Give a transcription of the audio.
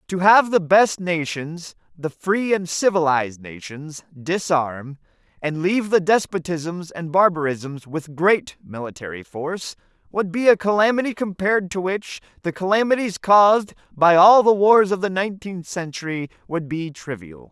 To have the best nations, the free and civilized nations, disarm, and leave the despotisms and barbarisms with great military force, would be a calamity compared to which the calamities caused by all the wars of the 19th century would be trivial.